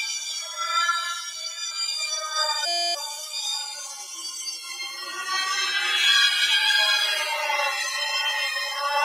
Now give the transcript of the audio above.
(no speech)